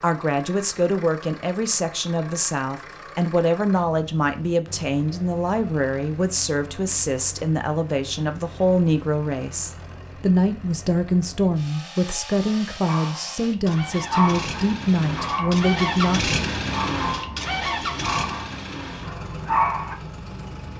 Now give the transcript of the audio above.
Our graduates go to work in every section of the South, and whatever knowledge might be obtained in the library would serve to assist in the elevation of the whole Negro race. The night was dark and stormy, with scudding clouds so dense as to make deep night when they did not.